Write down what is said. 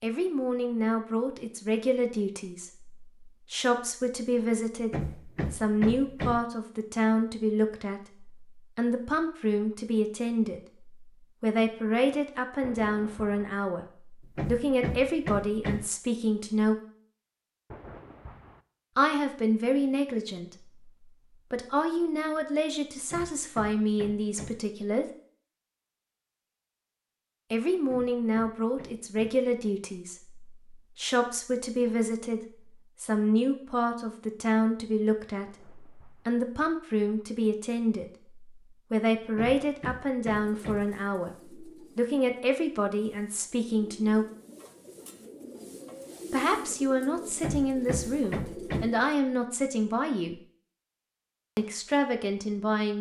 Every morning now brought its regular duties. Shops were to be visited, some new part of the town to be looked at, and the pump room to be attended, where they paraded up and down for an hour, looking at everybody and speaking to no one. I have been very negligent, but are you now at leisure to satisfy me in these particulars? Every morning now brought its regular duties. Shops were to be visited, some new part of the town to be looked at, and the pump room to be attended, where they paraded up and down for an hour, looking at everybody and speaking to no one. Perhaps you are not sitting in this room, and I am not sitting by you. Extravagant in buying